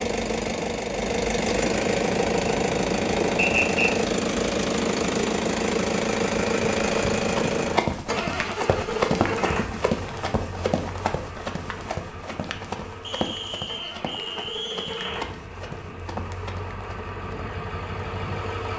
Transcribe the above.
(no speech)